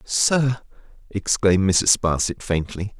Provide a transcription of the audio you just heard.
"Sir," exclaimed Mrs. Sparsit faintly,